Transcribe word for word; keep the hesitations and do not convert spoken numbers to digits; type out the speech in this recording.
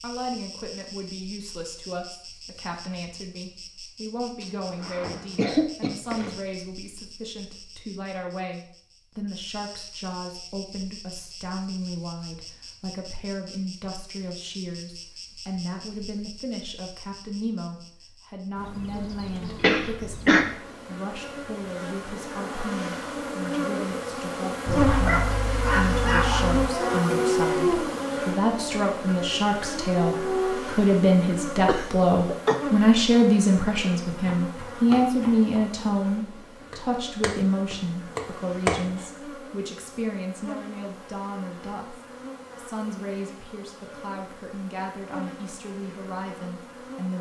Our lighting equipment would be useless to us, the captain answered me. We won't be going very deep, and the sun's rays will be sufficient to light our way. Then the shark's jaws opened astoundingly wide, like a pair of industrial shears, and that would have been the finish of Captain Nemo, had not Ned Land, quick as thought, rushed forward with his harpoon and driven its directly into the shark's underside. That stroke from the shark's tail could have been his death blow. When I shared these impressions with him, he answered me in a tone touched with emotion for regions which experience never nailed dawn or dusk. The sun's rays pierced the cloud curtain gathered on the easterly horizon, and the